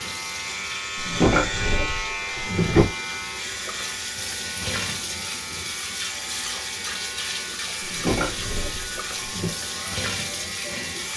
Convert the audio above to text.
(no speech)